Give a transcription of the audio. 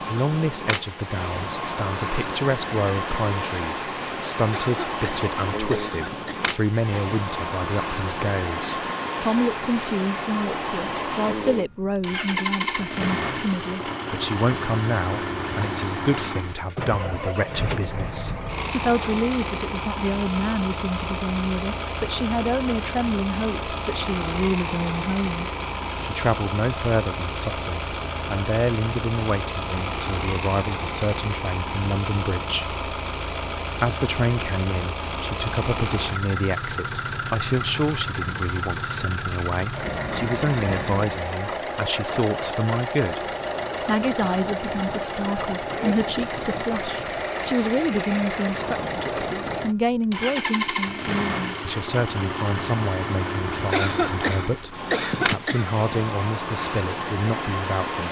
Along this edge of the downs stands a picturesque row of pine trees, stunted, bitted and twisted through many a winter by the upland gales. Tom looked confused and awkward, while Philip rose and glanced at him timidly. But she won't come now, and it's a good thing to have done with the wretched business. She felt relieved that it was not the old man who seemed to be going with her, but she had only a trembling hope that she was really going home. She travelled no further than Sutton, and there lingered in the waiting room till the arrival of a certain train from London Bridge. As the train came in, she took up a position near the exit. I feel sure she didn't really want to send me away. She was only advising me, as she thought, for my good. Maggie's eyes had begun to sparkle, and her cheeks to flush. She was really beginning to instruct the gypsies, and gaining great influence over them. I shall certainly find some way of making you fine, St. Herbert. Captain Harding or Mr. Spilett will not be without them.